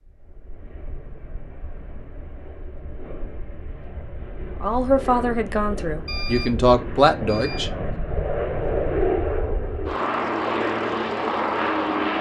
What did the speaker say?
All her father had gone through. You can talk Plattdeutsch.